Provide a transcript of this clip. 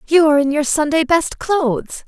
You're in your Sunday best clothes.